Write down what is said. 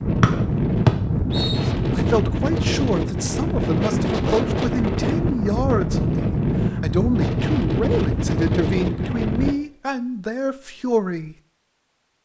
I felt quite sure that some of them must have approached within 10 yards of me, and only 2 railings had intervened between me and their fury.